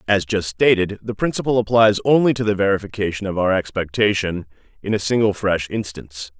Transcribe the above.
As just stated, the principle applies only to the verification of our expectation in a single fresh instance.